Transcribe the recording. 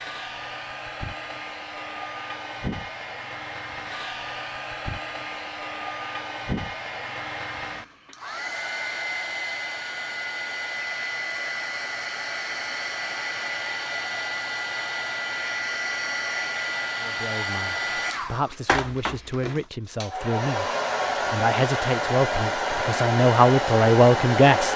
The old man. Perhaps this one wishes to enrich himself through me, and I hesitate to open it because I know how little a welcome guest.